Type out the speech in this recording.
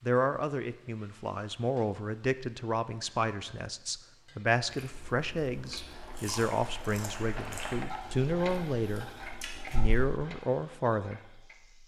There are other ichneumon flies, moreover, addicted to robbing spiders' nests. A basket of fresh eggs is their offspring's regular food. Sooner or later, nearer or farther,